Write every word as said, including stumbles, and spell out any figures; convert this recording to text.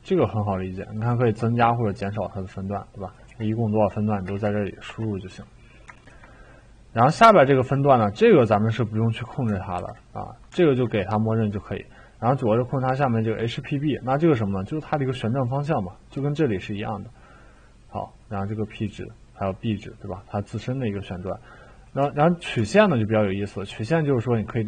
这个很好理解，你看可以增加或者减少它的分段，对吧？一共多少分段你都在这里输入就行。然后下边这个分段呢，这个咱们是不用去控制它的啊，这个就给它默认就可以。然后主要是控制它下面这个 H P B， 那这个什么呢？就是它的一个旋转方向嘛，就跟这里是一样的。好，然后这个 P 值还有 B 值，对吧？它自身的一个旋转。然后然后曲线呢就比较有意思，曲线就是说你可以